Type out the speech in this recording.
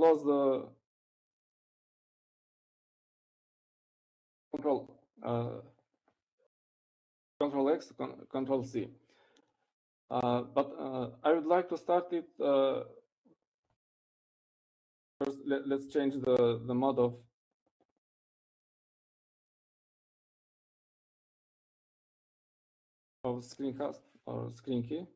close the Control X, Control C. But I would like to start it. First, let's change the mode of screencast or screen key.